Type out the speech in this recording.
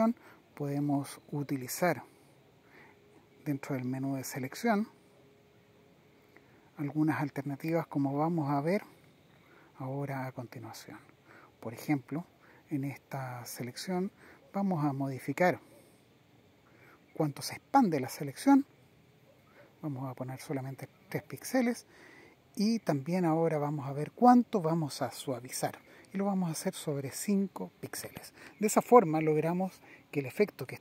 podemos utilizar dentro del menú de selección algunas alternativas, como vamos a ver ahora a continuación. Por ejemplo, en esta selección vamos a modificar cuánto se expande la selección. Vamos a poner solamente 3 píxeles, y también ahora vamos a ver cuánto vamos a suavizar, y lo vamos a hacer sobre 5 píxeles. De esa forma logramos que el efecto que